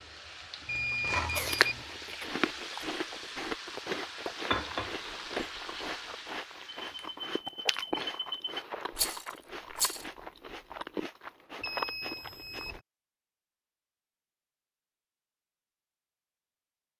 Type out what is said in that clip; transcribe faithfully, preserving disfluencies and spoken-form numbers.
(no speech)